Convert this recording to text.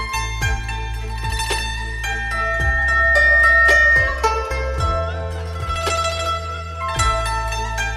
(no speech)